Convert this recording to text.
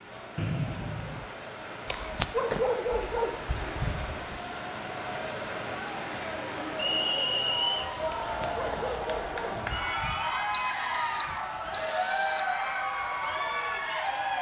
(no speech)